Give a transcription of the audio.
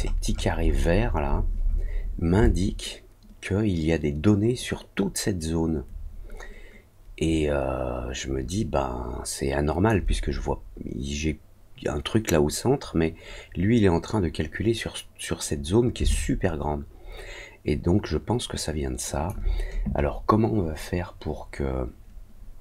ces petits carrés verts là m'indiquent qu'il y a des données sur toute cette zone. Et je me dis, ben c'est anormal puisque je vois, j'ai un truc là au centre, mais lui il est en train de calculer sur cette zone qui est super grande. Et donc je pense que ça vient de ça. Alors comment on va faire pour que